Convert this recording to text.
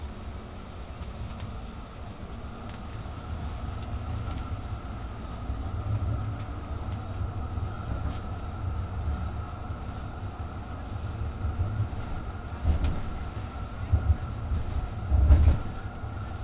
(no speech)